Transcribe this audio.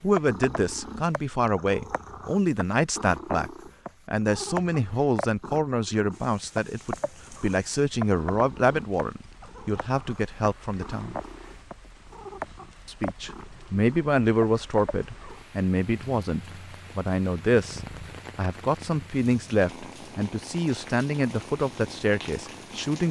Whoever did this can't be far away. Only the night's that black. And there's so many holes and corners hereabouts that it would be like searching a rabbit warren. You'd have to get help from the town. Speech. Maybe my liver was torpid, and maybe it wasn't. But I know this. I have got some feelings left, and to see you standing at the foot of that staircase, shooting